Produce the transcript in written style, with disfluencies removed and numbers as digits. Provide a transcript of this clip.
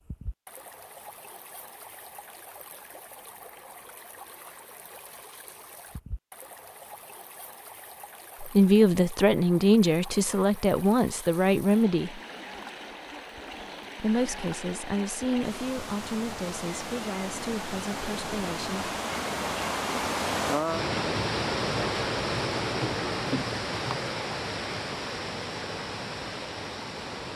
In view of the threatening danger, to select at once the right remedy. In most cases, I have seen a few alternate doses give rise to a pleasant perspiration.